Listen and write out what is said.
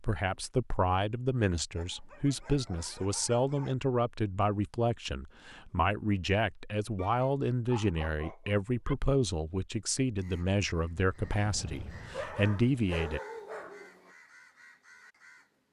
perhaps the pride of the ministers, whose business was seldom interrupted by reflection, might reject as wild and visionary every proposal which exceeded the measure of their capacity, and deviated